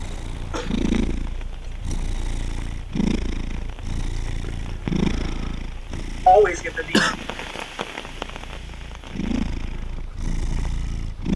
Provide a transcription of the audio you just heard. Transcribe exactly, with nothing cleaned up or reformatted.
Always get the lead.